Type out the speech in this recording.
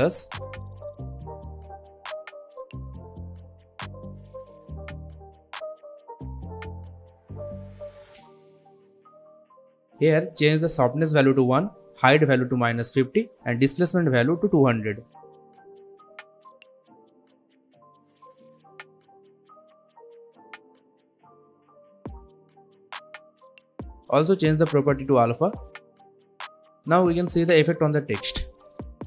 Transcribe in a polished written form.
plus here change the softness value to 1, height value to -50 and displacement value to 200. Also change the property to alpha. Now we can see the effect on the text.